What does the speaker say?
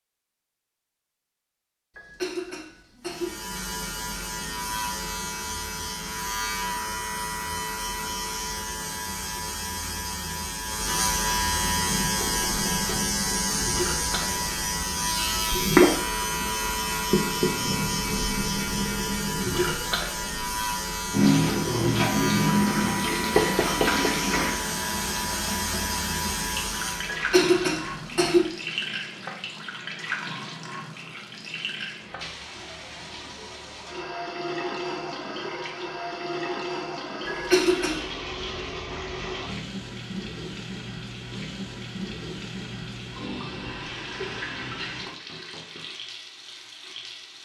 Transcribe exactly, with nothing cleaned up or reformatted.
(no speech)